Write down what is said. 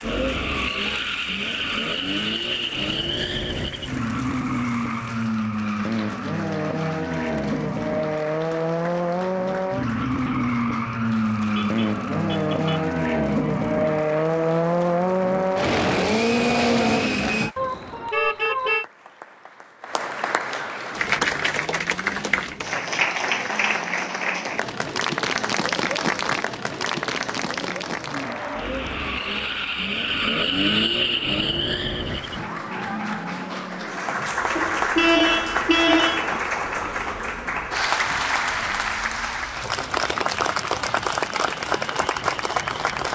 (no speech)